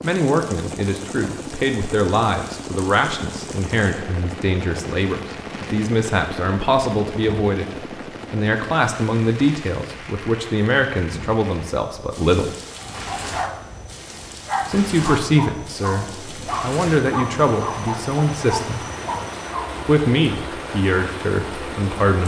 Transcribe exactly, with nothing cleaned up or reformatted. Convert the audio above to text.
Many working, it is true, paid with their lives for the rashness inherent in these dangerous labors. These mishaps are impossible to be avoided, and they are classed among the details with which the Americans trouble themselves but little. Since you perceive it, sir, I wonder that you trouble to be so insistent. With me, he urged her, unpardonably.